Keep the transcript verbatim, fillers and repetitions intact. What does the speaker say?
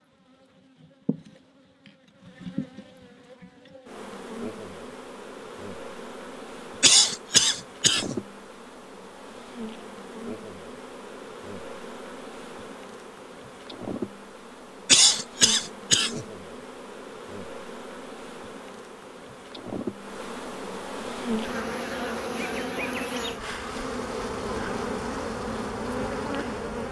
(no speech)